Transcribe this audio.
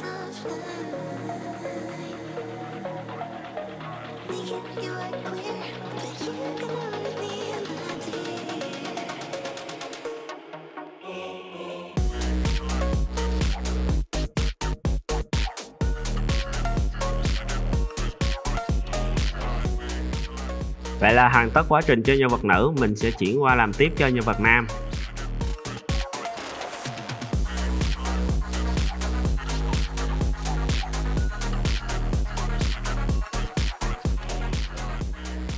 Vậy là hoàn tất quá trình cho nhân vật nữ, mình sẽ chuyển qua làm tiếp cho nhân vật nam.